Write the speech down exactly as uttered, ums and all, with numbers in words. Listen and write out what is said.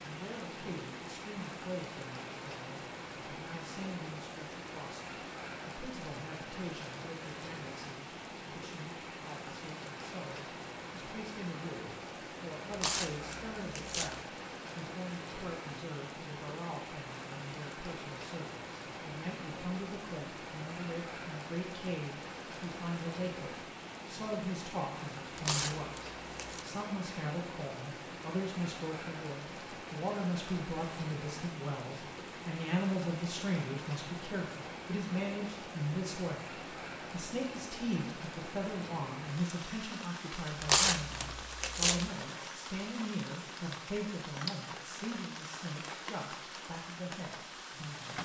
Well, hey, it's been great getting to know you. And I've seen you stretch across the principles of meditation with your tendency which you obviously and subtly has placed into view, or let us say started the track with one square observed with our all friends when in their personal circles. At night we come to the cliff, and under it, in a great cave, we find a lakelet. So his talk is explained to us. Some must have it calm, others must go for wood, the water must be brought from the distant wells, and the animals of the strangers must be cared for. It is managed in this way. The snake is teased with the feather wand and his attention occupied by dynamite, while the knights, standing near, have begged of their knight, seizing the snake just back of the head.